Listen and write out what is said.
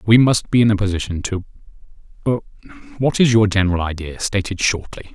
We must be in a position to... what is your general idea, stated shortly?